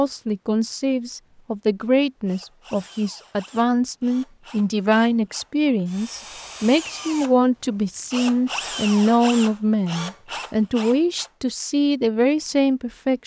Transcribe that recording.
falsely conceives of the greatness of his advancement in divine experience makes him want to be seen and known of men, and to wish to see the very same perfection